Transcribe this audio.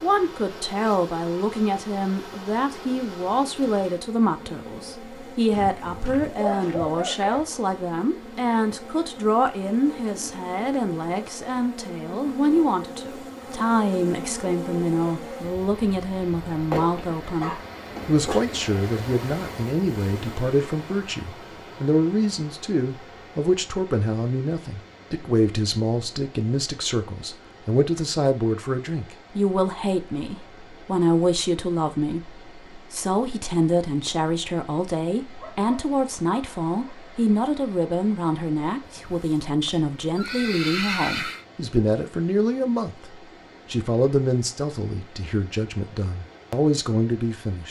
One could tell by looking at him that he was related to the mud turtles. He had upper and lower shells like them, and could draw in his head and legs and tail when he wanted to. "Time!" exclaimed the minnow, looking at him with her mouth open. He was quite sure that he had not in any way departed from virtue, and there were reasons, too, of which Torpenhow knew nothing. Dick waved his maul stick in mystic circles, and went to the sideboard for a drink. "You will hate me when I wish you to love me." So he tended and cherished her all day, and towards nightfall he knotted a ribbon round her neck with the intention of gently leading her home. He's been at it for nearly a month. She followed the men stealthily to hear judgment done. Always going to be finished.